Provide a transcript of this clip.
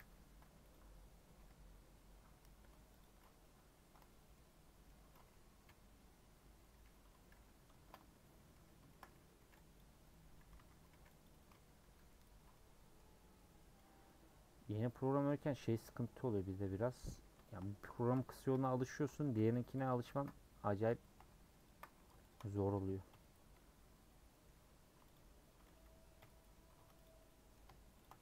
Yeni program öğrenirken sıkıntı oluyor bizde biraz. Yani bir program kısa yoluna alışıyorsun, diğerinkine alışman acayip zor oluyor.